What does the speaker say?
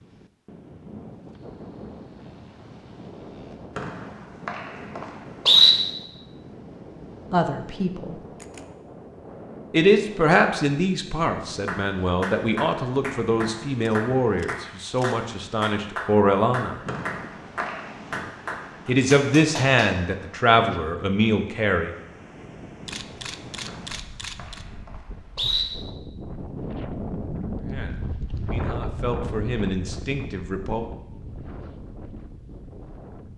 Other people. It is perhaps in these parts, said Manuel, that we ought to look for those female warriors who so much astonished Orellana. It is of this hand that the traveler Emile carried. And Minha felt for him an instinctive repulsion.